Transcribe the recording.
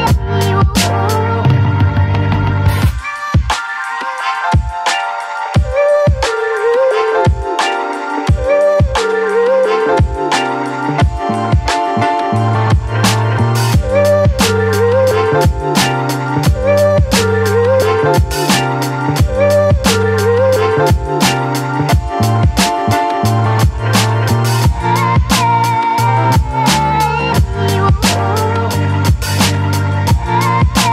(no speech)